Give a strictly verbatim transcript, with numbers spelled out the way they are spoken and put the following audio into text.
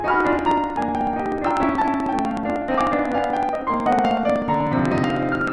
(no speech)